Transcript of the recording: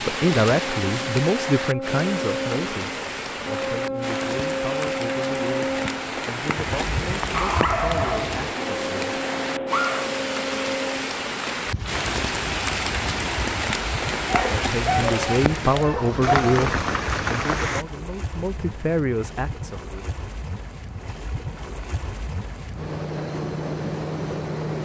but indirectly, the most different kinds of notions, often in the growing power over the world and bring about the most multifarious acts of will. Often in this way, power over the will can bring about the most multifarious acts of will.